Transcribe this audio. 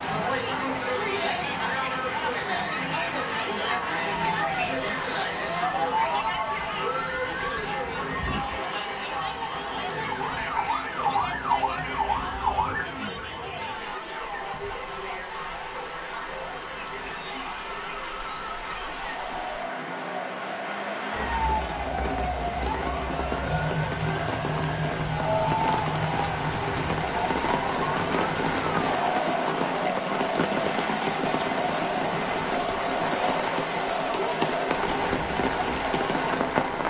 (no speech)